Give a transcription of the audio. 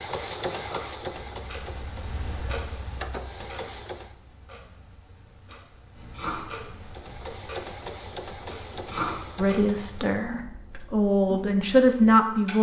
Ready to stir. Old and should not be